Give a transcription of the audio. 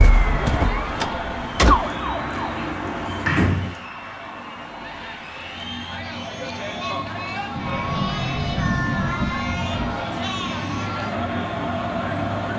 (no speech)